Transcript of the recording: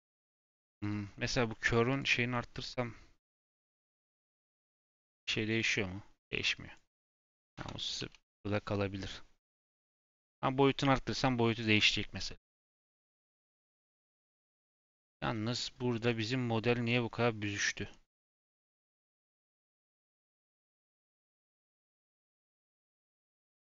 Mesela bu curve'un şeyini arttırsam şey değişiyor mu? Değişmiyor. Yani o burada kalabilir. Ama boyutunu arttırsam boyutu değişecek mesela. Yalnız burada bizim model niye bu kadar büzüştü?